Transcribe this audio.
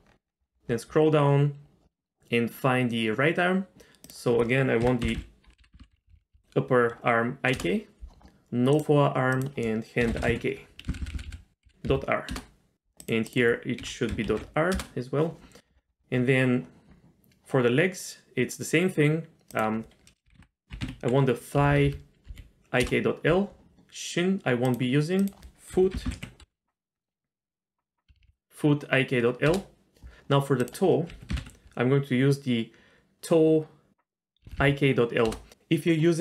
Then scroll down and find the right arm. So again, I want the upper arm IK, no forearm and hand IK, .r. And here it should be .r as well. And then for the legs, it's the same thing. I want the thigh ik.l, shin I won't be using, foot ik.l. Now for the toe, I'm going to use the toe ik.l. If you're using